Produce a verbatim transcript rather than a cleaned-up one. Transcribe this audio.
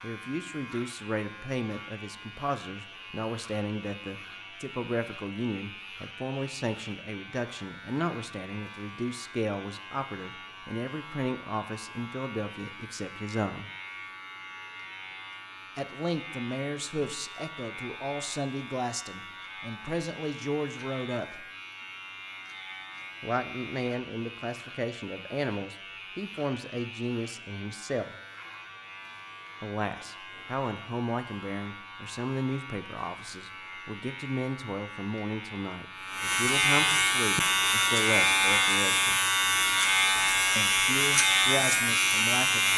He refused to reduce the rate of payment of his compositors, notwithstanding that the Typographical Union had formally sanctioned a reduction, and notwithstanding that the reduced scale was operative in every printing office in Philadelphia except his own. At length the mayor's hoofs echoed through all Sunday Glaston, and presently George rode up. Like man in the classification of animals, he forms a genus in himself. Alas, how unhomelike and barren are some of the newspaper offices, where gifted men toil from morning till night, with little time for sleep and still less for recreation. And pure drowsiness from lack of